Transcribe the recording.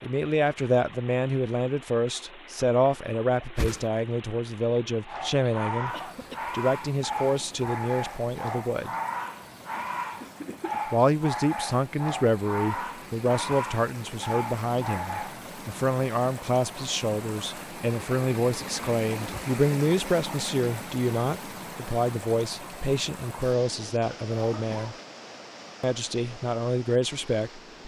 Immediately after that, the man who had landed first set off at a rapid pace diagonally towards the village of Scheveningen, directing his course to the nearest point of the wood. While he was deep sunk in his reverie, the rustle of tartans was heard behind him. A friendly arm clasped his shoulders, and a friendly voice exclaimed, "You bring news, perhaps, monsieur, do you not?" replied the voice, patient and querulous as that of an old man. "Majesty, not only the greatest respect,